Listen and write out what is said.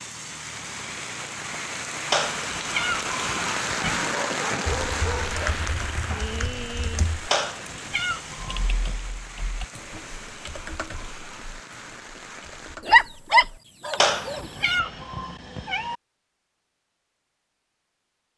(no speech)